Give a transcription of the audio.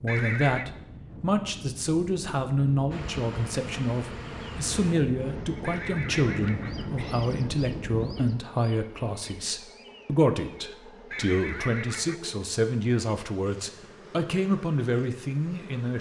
More than that, much that soldiers have no knowledge or conception of is familiar to quite young children of our intellectual and higher classes. Got it. Till 26 or 7 years afterwards, I came upon the very thing in a